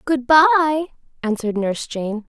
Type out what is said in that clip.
"Goodbye," answered Nurse Jane.